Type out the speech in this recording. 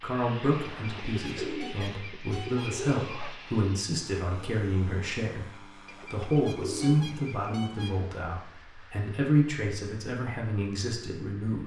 Carl broke it into pieces, and, with Lilla's help, who insisted on carrying her share, the whole was soon at the bottom of the Moldau, and every trace of its ever having existed removed.